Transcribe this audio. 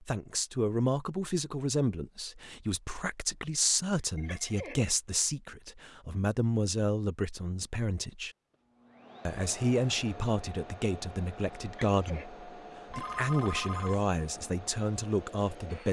Thanks to a remarkable physical resemblance, he was practically certain that he had guessed the secret of Mademoiselle Le Breton's parentage. As he and she parted at the gate of the neglected garden, the anguish in her eyes as they turned to look after the